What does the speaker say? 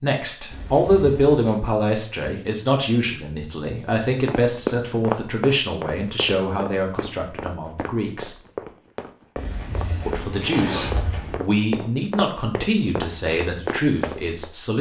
Next, although the building on palaestra is not usual in Italy, I think it best to set forth the traditional way and to show how they are constructed among the Greeks. But for the Jews, we need not continue to say that the truth is solidified.